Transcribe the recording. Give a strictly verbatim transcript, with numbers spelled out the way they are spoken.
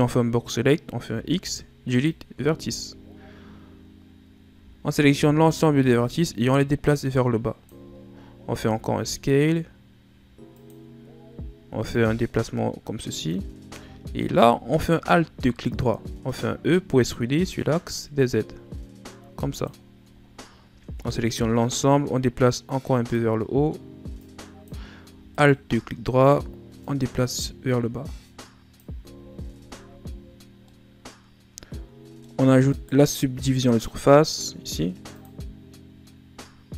On fait un box select, on fait un X, delete vertice. On sélectionne l'ensemble des vertices et on les déplace vers le bas. On fait encore un scale. On fait un déplacement comme ceci. Et là, on fait un Alt de clic droit. On fait un E pour extruder sur l'axe des Z. Comme ça. On sélectionne l'ensemble, on déplace encore un peu vers le haut. Alt de clic droit, on déplace vers le bas. On ajoute la subdivision de surface ici.